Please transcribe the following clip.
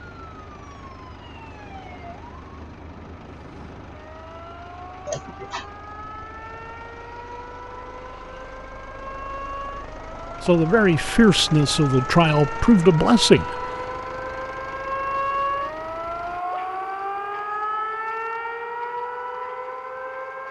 So the very fierceness of the trial proved a blessing.